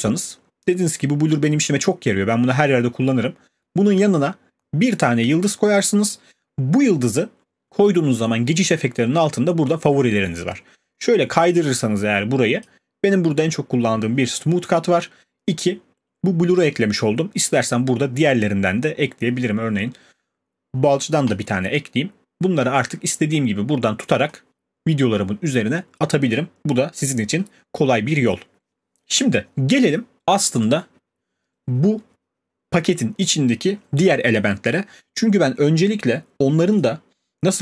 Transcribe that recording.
yapıyorsanız, dediğiniz gibi bu blur benim işime çok yarıyor, ben bunu her yerde kullanırım. Bunun yanına bir tane yıldız koyarsınız. Bu yıldızı koyduğunuz zaman geçiş efektlerinin altında burada favorileriniz var. Şöyle kaydırırsanız eğer burayı, benim burada en çok kullandığım bir smooth cut var. 2, bu blur'u eklemiş oldum. İstersen burada diğerlerinden de ekleyebilirim. Örneğin bulge'dan da bir tane ekleyeyim. Bunları artık istediğim gibi buradan tutarak videolarımın üzerine atabilirim. Bu da sizin için kolay bir yol. Şimdi gelelim aslında bu paketin içindeki diğer elementlere. Çünkü ben öncelikle onların da